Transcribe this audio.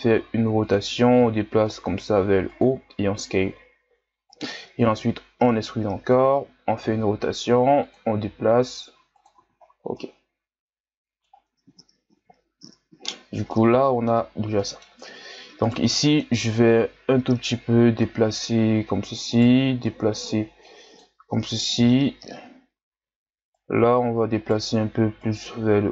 fait une rotation, on déplace comme ça vers le haut et on scale. Et ensuite on extrude encore, on fait une rotation, on déplace. Ok. Du coup là on a déjà ça. Donc ici je vais un tout petit peu déplacer comme ceci, déplacer comme ceci. Là on va déplacer un peu plus vers le